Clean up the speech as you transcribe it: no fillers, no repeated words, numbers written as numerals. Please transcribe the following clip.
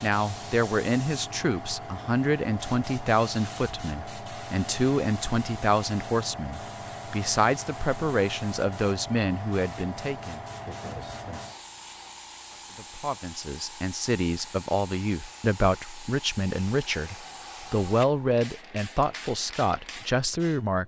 Now there were in his troops 120,000 footmen, and 22,000 horsemen, besides the preparations of those men who had been taken for the defense of the provinces and cities of all the youth about Richmond and Richard, the well-read and thoughtful Scot, justly remarked